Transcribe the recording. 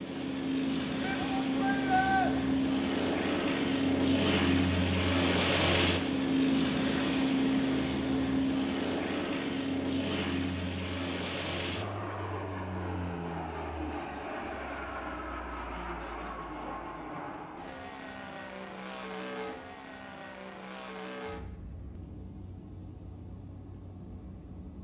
(no speech)